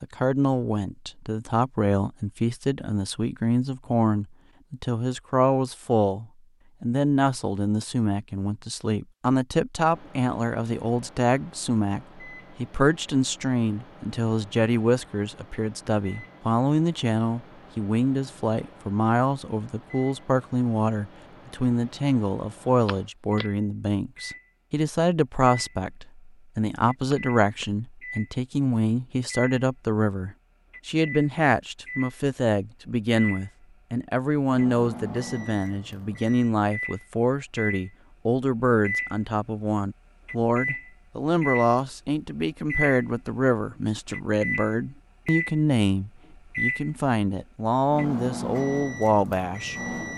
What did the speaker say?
The cardinal went to the top rail and feasted on the sweet grains of corn until his craw was full, and then nestled in the sumac and went to sleep. On the tip-top antler of the old stag sumac, he perched and strained until his jetty whiskers appeared stubby. Following the channel, he winged his flight for miles over the cool, sparkling water between the tangle of foliage bordering the banks. He decided to prospect in the opposite direction, and taking wing, he started up the river. She had been hatched from a 5th egg to begin with, and everyone knows the disadvantage of beginning life with 4 sturdy, older birds on top of one. Lord, the Limberlost ain't to be compared with the river, Mr. Redbird. You can name, you can find it along this old Wabash,